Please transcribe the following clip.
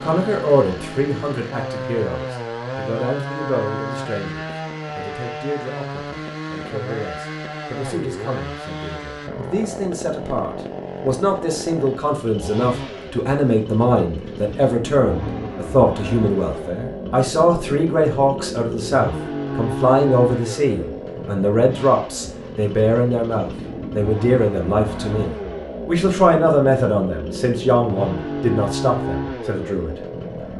Connacher ordered 300 active heroes to go down to the abode of the strangers and to take Deirdre up with them and kill the rest. The pursuit is coming, said Deirdre. If these things set apart, was not this single confidence enough to animate the mind that ever turned a thought to human welfare? I saw 3 great hawks out of the south come flying over the sea, and the red drops they bear in their mouth, they were dearer than life to me. We shall try another method on them, since yon one did not stop them, said a druid.